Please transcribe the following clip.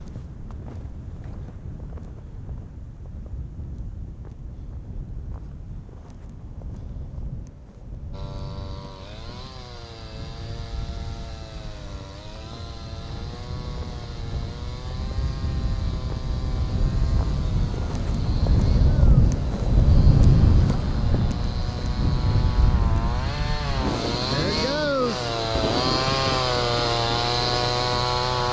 (no speech)